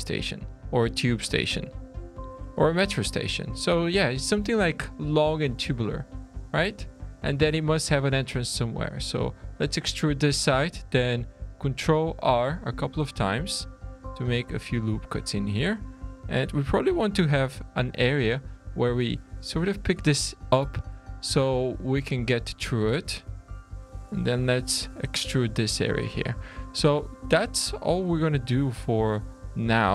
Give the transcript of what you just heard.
station or tube station or a metro station. So yeah, it's something like long and tubular, right? And then it must have an entrance somewhere. So let's extrude this side, then Control R a couple of times to make a few loop cuts in here. And we probably want to have an area where we sort of pick this up so we can get through it. And then let's extrude this area here. So that's all we're going to do for now.